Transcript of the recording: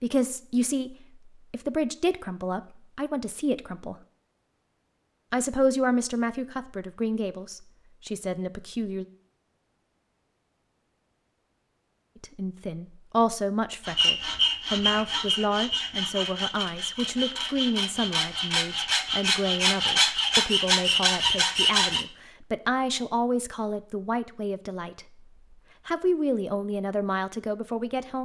Because, you see, if the bridge did crumple up, I'd want to see it crumple. I suppose you are Mr. Matthew Cuthbert of Green Gables, she said in a peculiar and thin, also much freckled. Her mouth was large, and so were her eyes, which looked green in some lights and moods, and grey in others. The people may call that place the Avenue, but I shall always call it the White Way of Delight. Have we really only another mile to go before we get home?